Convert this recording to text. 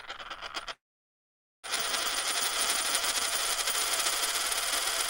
(no speech)